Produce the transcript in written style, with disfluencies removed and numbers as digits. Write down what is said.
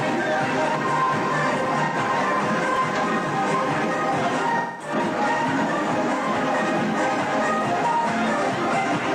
(no speech)